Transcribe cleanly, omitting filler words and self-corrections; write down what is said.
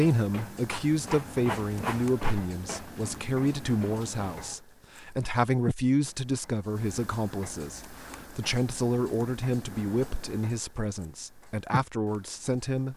Bainham, accused of favoring the new opinions, was carried to More's house, and having refused to discover his accomplices, the Chancellor ordered him to be whipped in his presence, and afterwards sent him